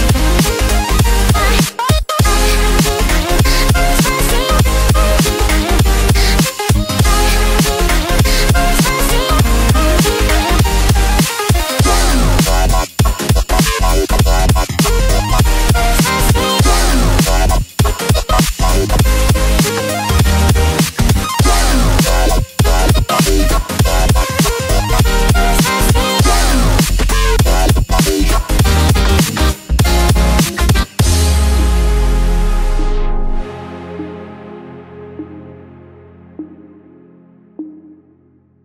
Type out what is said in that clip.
(no speech)